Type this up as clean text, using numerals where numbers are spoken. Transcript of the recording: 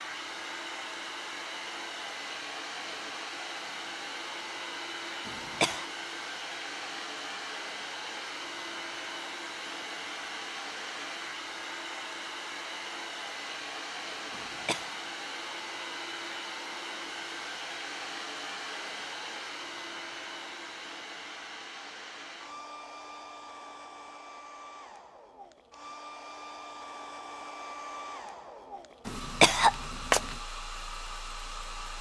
(no speech)